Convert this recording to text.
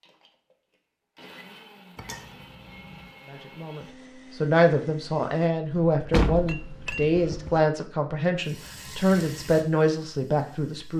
Magic moment. So neither of them saw Anne, who, after one dazed glance of comprehension, turned and sped noiselessly back through the spruce.